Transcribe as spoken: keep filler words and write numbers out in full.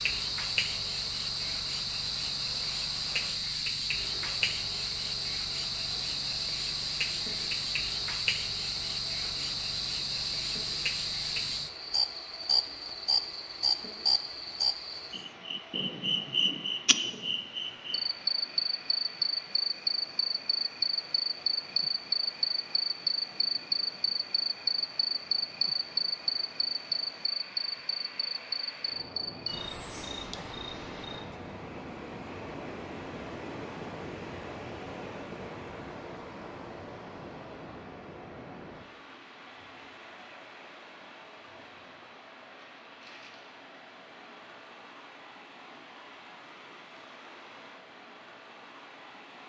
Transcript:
(no speech)